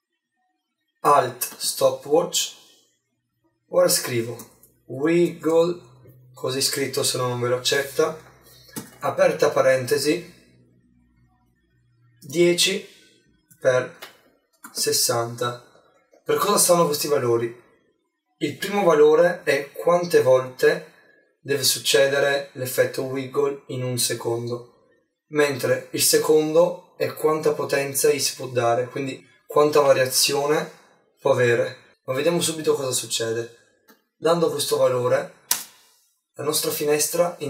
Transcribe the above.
Alt stopwatch. Ora scrivo wiggle, così scritto se no non ve lo accetta, aperta parentesi 10/60. Per cosa stanno questi valori? Il primo valore è quante volte deve succedere l'effetto wiggle in un secondo, mentre il secondo è quanta potenza gli si può dare, quindi quanta variazione può avere. Ma vediamo subito cosa succede. Dando questo valore, la nostra finestra